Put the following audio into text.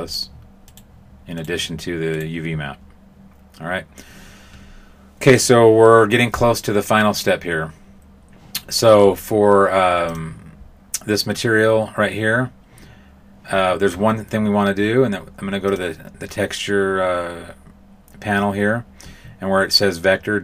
in addition to the UV map. All right. Okay, so we're getting close to the final step here. So for this material right here, there's one thing we want to do, and I'm going to go to the texture panel here, and where it says vector